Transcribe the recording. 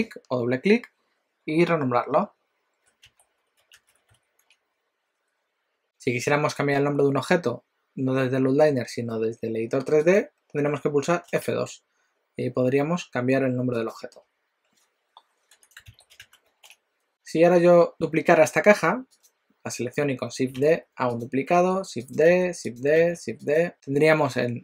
o doble clic y renombrarlo. Si quisiéramos cambiar el nombre de un objeto, no desde el Outliner, sino desde el editor 3D, tendremos que pulsar F2 y podríamos cambiar el nombre del objeto. Si ahora yo duplicara esta caja, la selecciono y con Shift D hago un duplicado, Shift D, Shift D, Shift D, tendríamos en